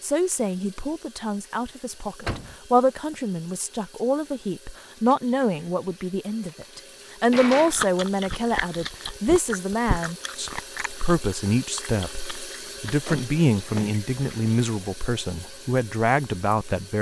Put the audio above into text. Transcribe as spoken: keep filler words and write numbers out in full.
So saying, he pulled the tongues out of his pocket, while the countryman was stuck all of a heap, not knowing what would be the end of it. And the more so when Menechella added, "This is the man." Purpose in each step, a different being from the indignantly miserable person who had dragged about that very